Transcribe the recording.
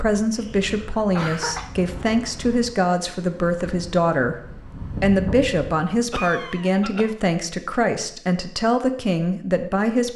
presence of Bishop Paulinus, gave thanks to his gods for the birth of his daughter. And the bishop on his part began to give thanks to Christ and to tell the king that by his